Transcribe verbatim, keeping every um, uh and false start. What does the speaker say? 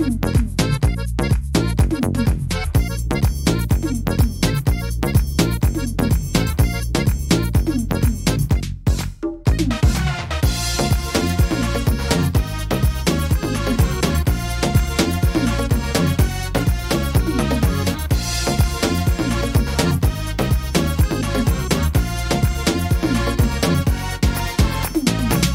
(no speech)